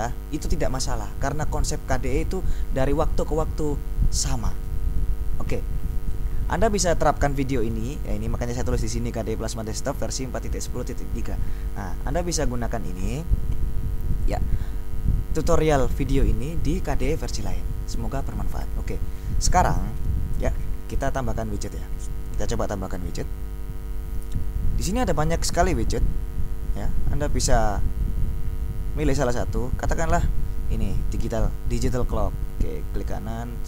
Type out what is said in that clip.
itu tidak masalah, karena konsep KDE itu dari waktu ke waktu sama. Oke. Anda bisa terapkan video ini, ya ini makanya saya tulis di sini KDE Plasma Desktop versi 4.10.3. Nah, Anda bisa gunakan ini ya, tutorial video ini di KDE versi lain. Semoga bermanfaat. Oke. Sekarang ya, kita tambahkan widget ya. Kita coba tambahkan widget. Di sini ada banyak sekali widget ya. Anda bisa milih salah satu, katakanlah ini digital clock. Oke, klik kanan,